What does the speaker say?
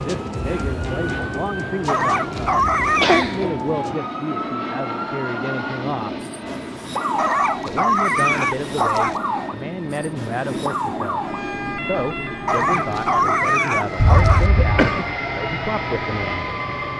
This pig is laying a long finger back. It may as well just see if he hasn't carried anything off. But when he had gone a bit of the way, a man met him who had a horse to sell. So, Goodwin thought it was better to have a horse than a cow, so he swapped with the man.